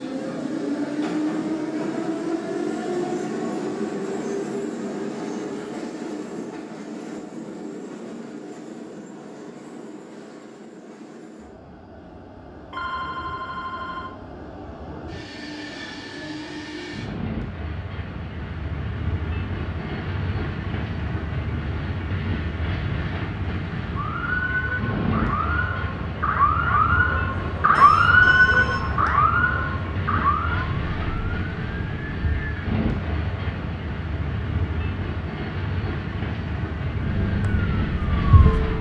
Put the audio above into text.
(no speech)